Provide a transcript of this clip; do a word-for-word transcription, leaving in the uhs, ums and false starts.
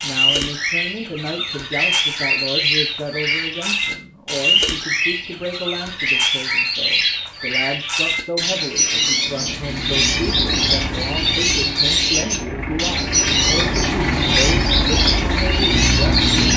Now in this tournament, a knight could joust with that lord who is set over against him, or he could seek to break a lance with his chosen foe. The lad struck so heavily, and he thrust home so sweetly, that for all fated came to envy his blue eyes, or to see those who looked upon their beauty wept.